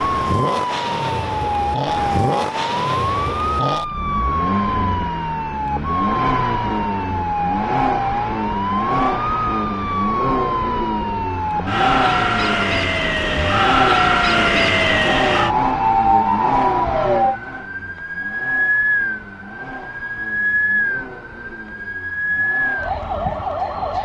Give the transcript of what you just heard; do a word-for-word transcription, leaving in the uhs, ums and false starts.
(no speech)